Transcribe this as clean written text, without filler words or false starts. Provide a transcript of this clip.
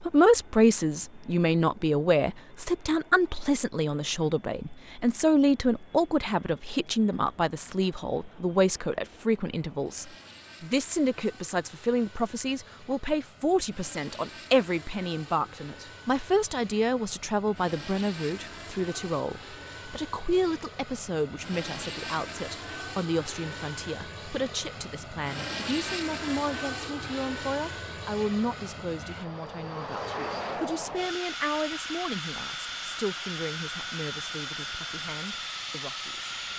But most braces, you may not be aware, slip down unpleasantly on the shoulder blade, and so lead to an awkward habit of hitching them up by the sleeve hole of the waistcoat at frequent intervals. This syndicate, besides fulfilling the prophecies, will pay 40% on every penny embarked in it. My first idea was to travel by the Brenner route through the Tyrol, but a queer little episode which met us at the outset on the Austrian frontier put a chip to this plan. If you say nothing more against me to your employer, I will not disclose to him what I know about you. Could you spare me an hour this morning, he asked, still fingering his hat nervously with his puffy hand. The Rockies.